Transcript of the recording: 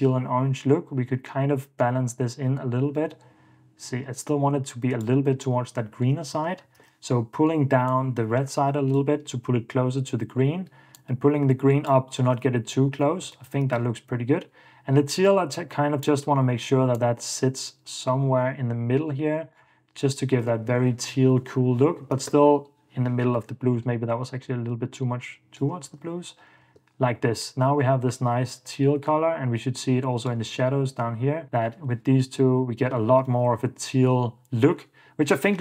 teal and orange look, we could kind of balance this in a little bit. See, I still want it to be a little bit towards that greener side. So pulling down the red side a little bit to pull it closer to the green, and pulling the green up to not get it too close. I think that looks pretty good. And the teal, I kind of just want to make sure that that sits somewhere in the middle here, just to give that very teal cool look, but still in the middle of the blues. Maybe that was actually a little bit too much towards the blues. Like this. Now we have this nice teal color, and we should see it also in the shadows down here, that with these two we get a lot more of a teal look, which I think